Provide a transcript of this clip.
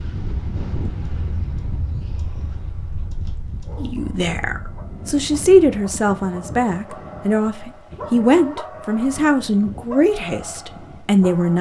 You there. So she seated herself on his back, and off he went from his house in great haste, and they were not